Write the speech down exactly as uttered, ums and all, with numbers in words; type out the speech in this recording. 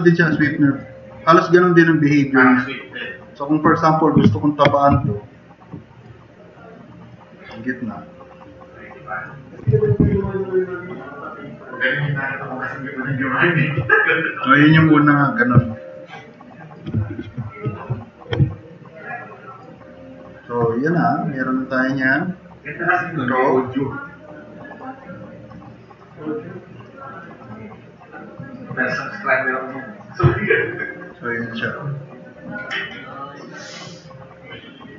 din siya sweetener. Halos ganun din ang behavior niya. So kung for example, gusto kong tabaan to, ang gitna. O, yun yung una nga, ganun. So, yan na, meron na tayo niyan. Draw. So, yun siya.